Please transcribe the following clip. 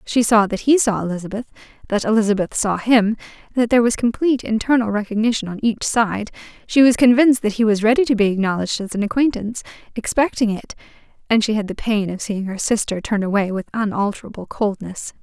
She saw that he saw Elizabeth, that Elizabeth saw him, that there was complete internal recognition on each side. She was convinced that he was ready to be acknowledged as an acquaintance, expecting it, and she had the pain of seeing her sister turn away with unalterable coldness.